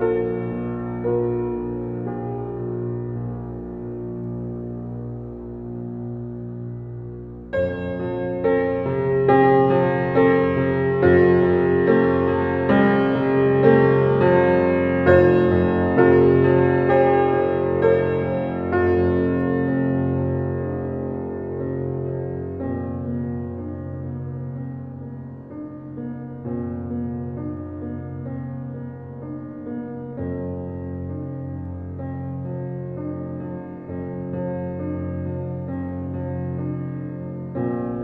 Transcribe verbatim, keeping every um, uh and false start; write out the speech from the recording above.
(no speech)